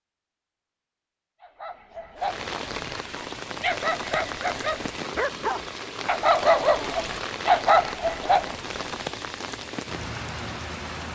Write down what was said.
(no speech)